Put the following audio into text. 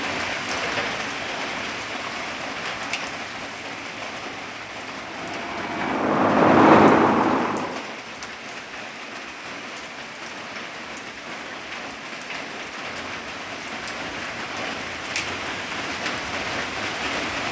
(no speech)